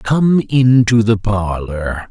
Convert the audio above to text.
Come into the parlor.